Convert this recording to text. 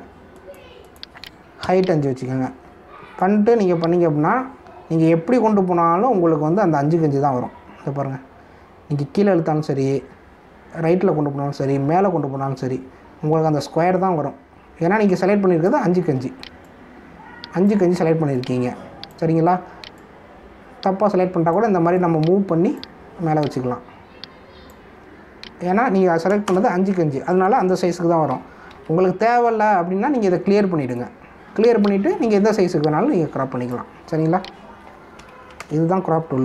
Height 5 வச்சுக்கோங்க. பண்ணிட்டு நீங்கள் பண்ணிங்க அப்படின்னா நீங்கள் எப்படி கொண்டு போனாலும் உங்களுக்கு வந்து அந்த 5க்கு 5 தான் வரும். இதை பாருங்கள், நீங்கள் கீழே இழுத்தாலும் சரி, ரைட்டில் கொண்டு போனாலும் சரி, மேலே கொண்டு போனாலும் சரி, உங்களுக்கு அந்த ஸ்கொயர் தான் வரும். ஏன்னா நீங்கள் செலக்ட் பண்ணியிருக்கிறது 5க்கு 5 செலக்ட் பண்ணியிருக்கீங்க. சரிங்களா? தப்பாக செலக்ட் பண்ணிட்டா கூட இந்த மாதிரி நம்ம மூவ் பண்ணி மேலே வச்சுக்கலாம். ஏன்னா நீங்கள் செலக்ட் பண்ணது 5க்கு 5, அதனால அந்த சைஸுக்கு தான் வரும். உங்களுக்கு தேவையில்லை அப்படின்னா நீங்கள் இதை கிளியர் பண்ணிவிடுங்க. கிளியர் பண்ணிவிட்டு நீங்கள் எந்த சைஸுக்கு வேணாலும் நீங்கள் க்ராப் பண்ணிக்கலாம். சரிங்களா? இதுதான் க்ராப் டூல்.